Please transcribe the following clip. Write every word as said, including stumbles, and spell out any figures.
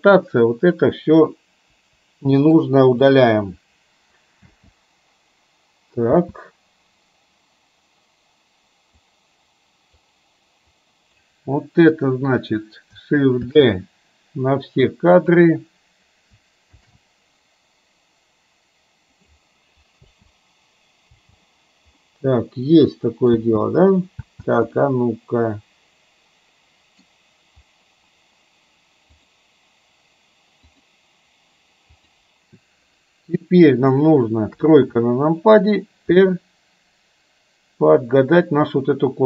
документация. Вот это все ненужное удаляем. Так. Вот это значит Shift-D на все кадры. Так, есть такое дело, да? Так, а ну-ка. Теперь нам нужно тройка на нампаде, R, подгадать нашу вот эту